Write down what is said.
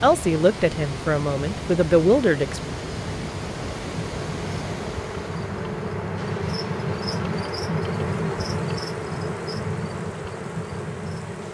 Elsie looked at him for a moment with a bewildered expression.